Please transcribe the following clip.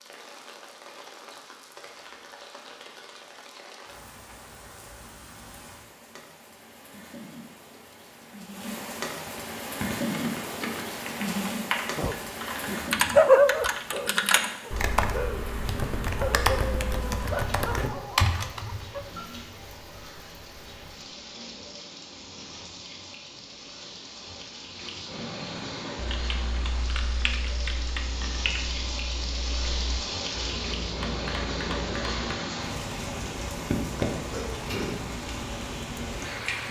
(no speech)